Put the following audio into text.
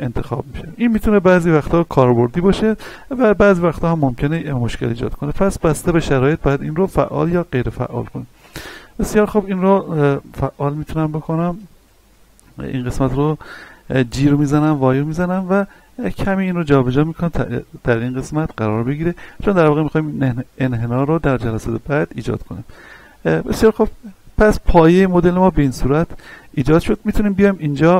انتخاب میشه. این میتونه بعضی وقتا کاربردی باشه و بعضی وقتا هم ممکنه مشکل ایجاد کنه. پس بسته به شرایط باید این رو فعال یا غیر فعال کنیم. بسیار خوب، این رو فعال میتونم بکنم. این قسمت رو جی رو میزنم، وای رو میزنم و کمی این رو جابجا میکنم در این قسمت قرار بگیره، چون در واقع میخوایم انحنا رو در جلسات بعد ایجاد کنیم. بسیار خوب، پس پایه مدل ما به این صورت ایجاد شد. میتونیم بیایم اینجا